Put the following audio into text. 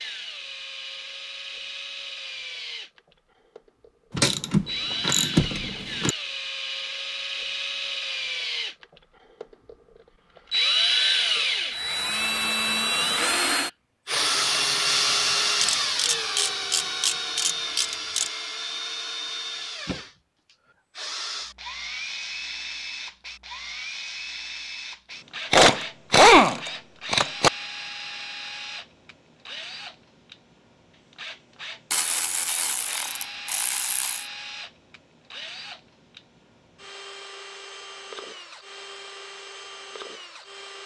(no speech)